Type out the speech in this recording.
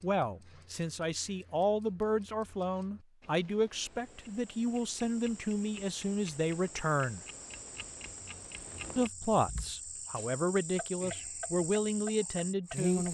Well, since I see all the birds are flown, I do expect that you will send them to me as soon as they return. Of plots, however ridiculous, were willingly attended to